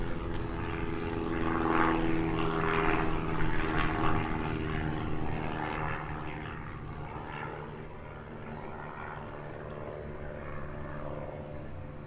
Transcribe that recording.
(no speech)